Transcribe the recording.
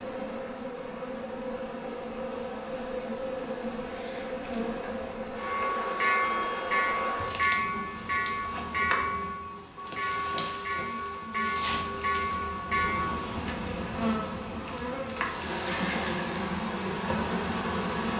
mm